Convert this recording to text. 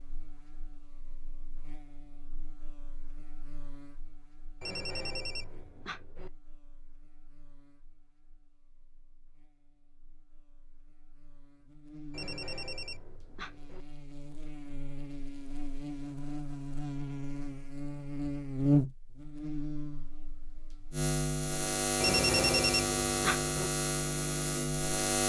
(no speech)